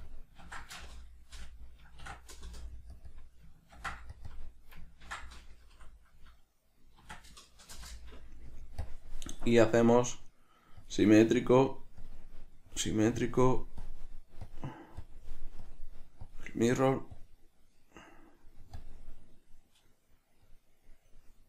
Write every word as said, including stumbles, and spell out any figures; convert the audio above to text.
Y hacemos simétrico, simétrico, mirror,